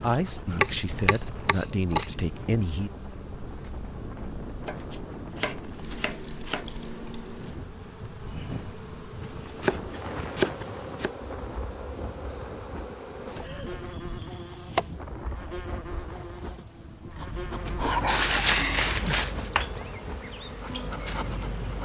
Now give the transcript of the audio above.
"I speak," she said, not deigning to take any heed.